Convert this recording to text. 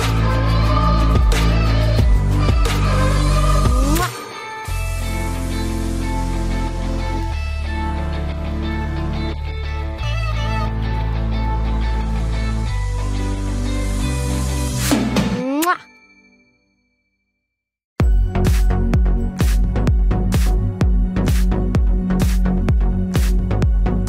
(no speech)